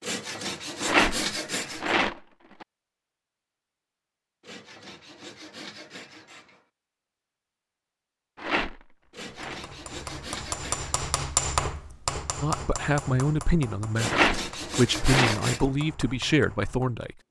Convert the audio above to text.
But have my own opinion on the matter, which opinion I believe to be shared by Thorndyke.